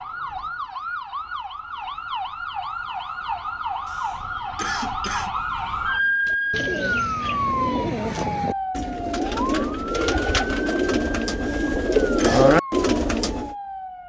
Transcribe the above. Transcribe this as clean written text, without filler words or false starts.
(no speech)